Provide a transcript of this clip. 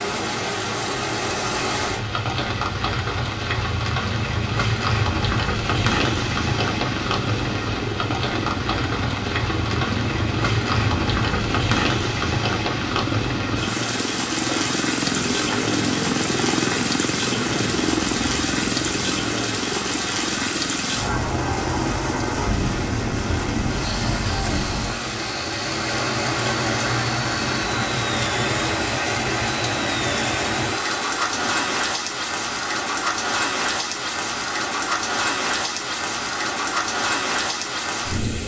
(no speech)